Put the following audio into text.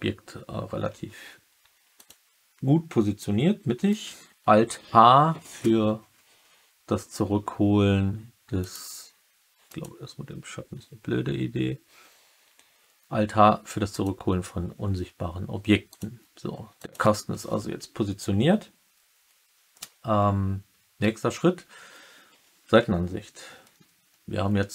Objekt relativ gut positioniert, mittig. Alt-H für das Zurückholen des, ich glaube, das mit dem Schatten ist eine blöde Idee. Alt-H für das Zurückholen von unsichtbaren Objekten. So, der Kasten ist also jetzt positioniert. Nächster Schritt, Seitenansicht. Wir haben jetzt